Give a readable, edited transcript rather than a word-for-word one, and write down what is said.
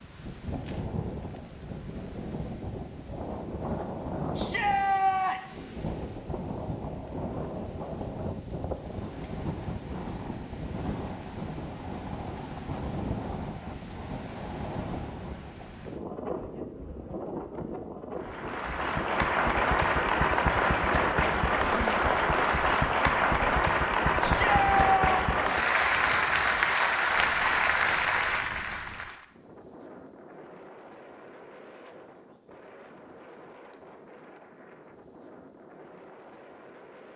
Shit!